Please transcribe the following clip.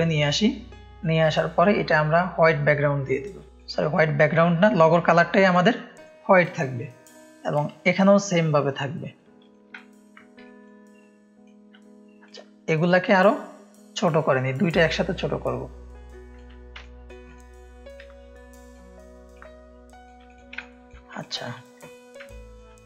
নিয়ে আসার পরে এটা আমরা হোয়াইট ব্যাকগ্রাউন্ড দিয়ে দেব। সরি হোয়াইট ব্যাকগ্রাউন্ড না, লগোর কালারটাই আমাদের হোয়াইট থাকবে এবং এখানেও সেম ভাবে থাকবে। আচ্ছা, এগুলাকে আরো ছোট করে নিই, দুইটা একসাথে ছোট করব। আচ্ছা